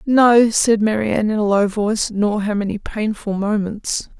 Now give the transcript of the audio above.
"No," said Marianne in a low voice, "nor how many painful moments."